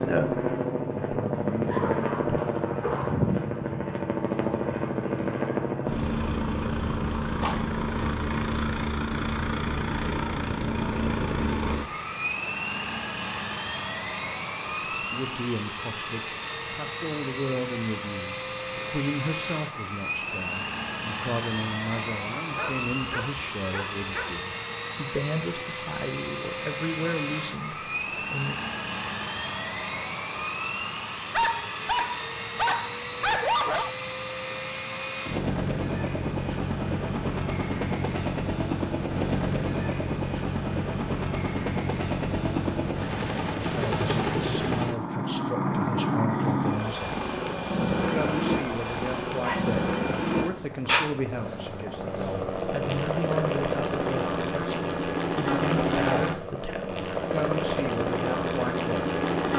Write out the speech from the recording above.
Yeah. Witty and caustic, hath all the world in review. The Queen herself was not spared, and Cardinal Mazarin came in for his share of ridicule. The bands of society were everywhere loosened, and as if the smile had struck to his heart like an insult. "Let's go and see whether they are quite dead, or if they can still be helped," suggested the other. Had Malicorne lit up the affairs, he began to batter the town. "Go and see whether they are quite dead."